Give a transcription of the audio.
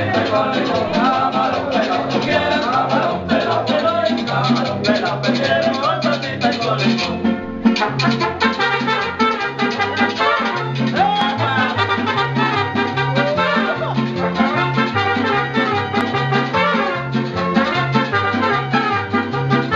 (no speech)